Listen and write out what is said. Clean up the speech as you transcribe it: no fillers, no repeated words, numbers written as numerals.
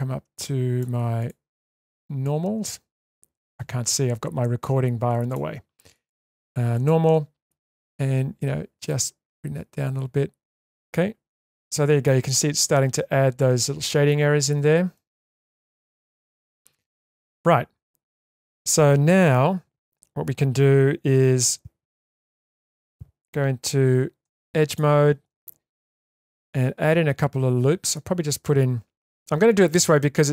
come up to my normals. I can't see, I've got my recording bar in the way. Normal, and just bring that down a little bit. Okay, so there you go. You can see it's starting to add those little shading areas in there. Right, so now what we can do is go into edge mode and add in a couple of loops. I'll probably just put in, I'm going to do it this way because